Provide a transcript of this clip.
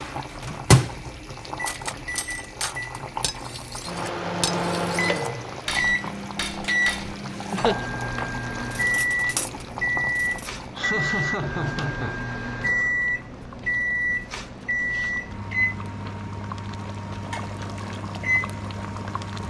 (no speech)